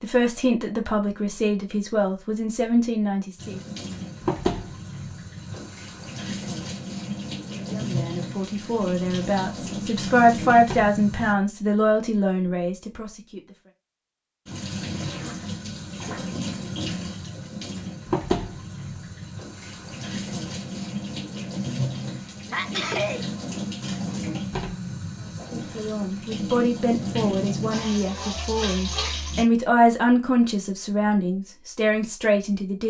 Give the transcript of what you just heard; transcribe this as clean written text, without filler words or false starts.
The first hint that the public received of his wealth was in 1796. A young man of 44 or thereabouts subscribed £5,000 to the loyalty loan raised to prosecute the French. Swiftly on, with body bent forward as one in the act of falling, and with eyes unconscious of surroundings, staring straight into the